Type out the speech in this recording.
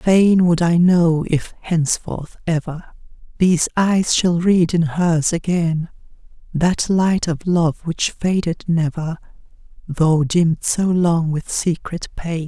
fain would I know if henceforth ever these eyes shall read in hers again that light of love which faded never, though dimmed so long with secret pain.